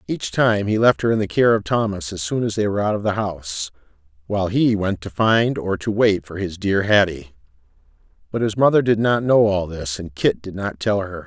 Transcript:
Each time he left her in the care of Thomas as soon as they were out of the house, while he went to find or to wait for his dear Hattie. But his mother did not know all this, and Kit did not tell her.